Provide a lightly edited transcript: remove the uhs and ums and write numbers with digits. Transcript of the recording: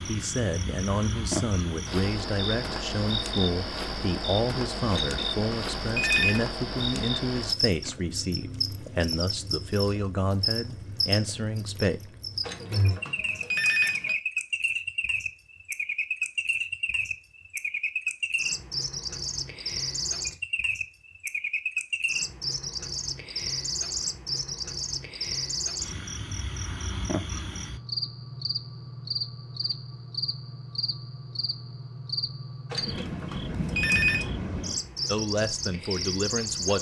he said, and on his son with rays direct shone full, he all his Father full expressed ineffably into his face received, and thus the filial Godhead answering spake. No less than for deliverance what